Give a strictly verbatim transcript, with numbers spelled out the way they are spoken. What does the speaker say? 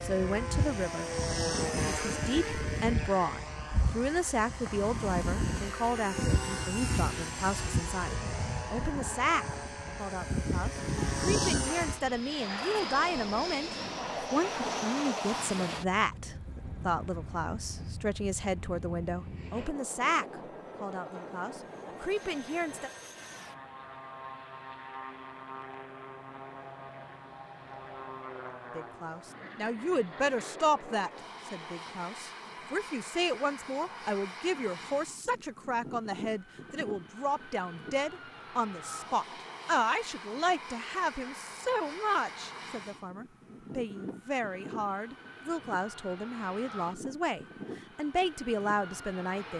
So he went to the river, which was deep and broad, threw in the sack with the old driver, and called after it, for he thought Little Klaus was inside. "Open the sack," called out Little Klaus. "Creep in here instead of me, and you will die in a moment." "One could only get some of that," thought Little Klaus, stretching his head toward the window. "Open the sack," called out Little Klaus. "Creep in here instead..." Big Klaus. "Now you had better stop that," said Big Klaus. "For if you say it once more, I will give your horse such a crack on the head that it will drop down dead on the spot." "Ah, I should like to have him so much," said the farmer, begging very hard. Little Klaus told him how he had lost his way, and begged to be allowed to spend the night there.